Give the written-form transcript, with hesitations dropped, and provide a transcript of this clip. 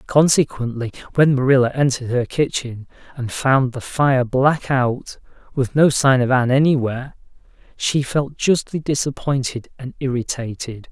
Consequently, when Marilla entered her kitchen and found the fire black out, with no sign of Anne anywhere, she felt justly disappointed and irritated.